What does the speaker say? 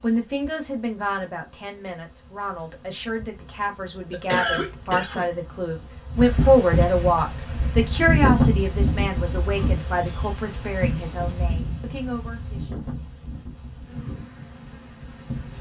When the Fingoes had been gone about 10 minutes, Ronald, assured that the Kaffirs would be gathered at the far side of the kloof, went forward at a walk. The curiosity of this man was awakened by the culprit's bearing his own name. Looking over his shoulder.